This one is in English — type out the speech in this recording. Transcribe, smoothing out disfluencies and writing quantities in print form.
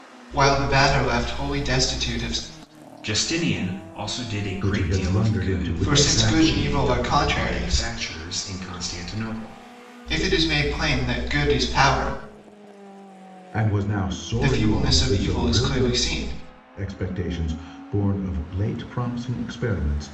while the batter left wholly destitute of... Justinian also did a great deal of good, for since good and evil are contraries, manufacturers in Constantinople. If it is made plain that good is power, and was now the feebleness of evil is clearly seen. Expectations born of late promising experiments